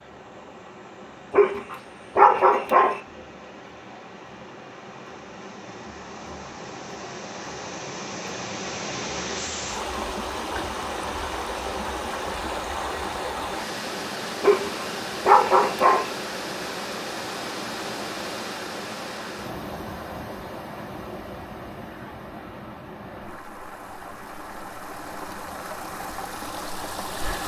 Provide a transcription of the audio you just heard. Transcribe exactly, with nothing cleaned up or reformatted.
(no speech)